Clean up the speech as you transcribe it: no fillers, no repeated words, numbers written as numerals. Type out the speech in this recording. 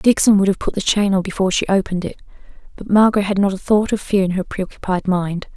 Dixon would have put the chain on before she opened it, but Margaret had not a thought of fear in her preoccupied mind.